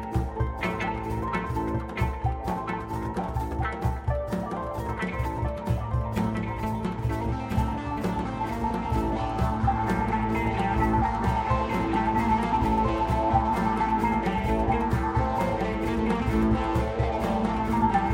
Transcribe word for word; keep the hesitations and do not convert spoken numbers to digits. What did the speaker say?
(no speech)